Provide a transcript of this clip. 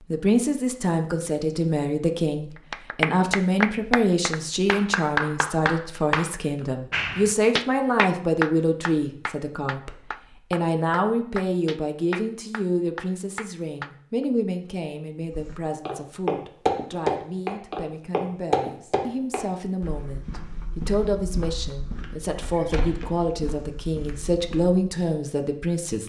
The princess this time consented to marry the king, and after many preparations she and Charming started for his kingdom. "You saved my life by the willow tree," said the carp, "and I now repay you by giving to you the princess's ring." Many women came and made them presents of food, dried meat, pemmican and berries. He himself in a moment. He told of his mission and set forth the good qualities of the king in such glowing terms that the princess